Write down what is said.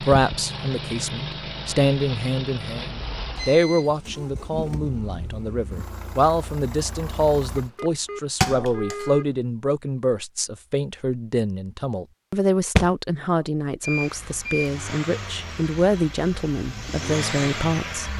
Perhaps from the casement, standing hand in hand, they were watching the calm moonlight on the river, while from the distant halls the boisterous revelry floated in broken bursts of faint-heard din and tumult. For they were stout and hardy knights amongst the spears, and rich and worthy gentlemen of those very parts.